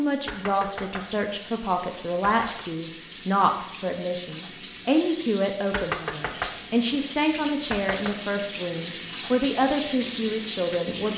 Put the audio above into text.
much exhausted to search her pocket for the latch-key, knocked for admission. Amy Hewitt opened to her, and she sank on a chair in the first room, where the other two Hewitt children were